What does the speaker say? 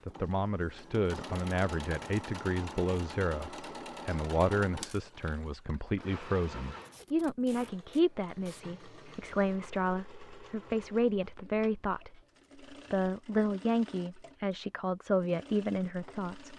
The thermometer stood on an average at 8 degrees below zero, and the water in the cistern was completely frozen. "You don't mean I can keep that, Missy?" exclaimed Estralla, her face radiant at the very thought. The little Yankee, as she called Sylvia even in her thoughts,